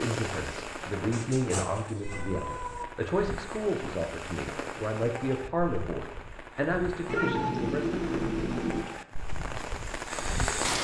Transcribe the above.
indifference, the reasoning and argument of the other. A choice of schools was offered to me, where I might be a parlor boy, and I was to finish it university.